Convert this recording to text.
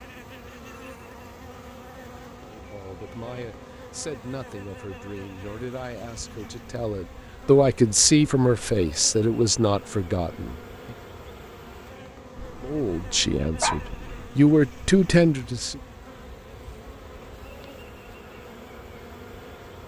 Oh, but Maya said nothing of her dream, nor did I ask her to tell it, though I could see from her face that it was not forgotten. "Old," she answered. "You were too tender to see."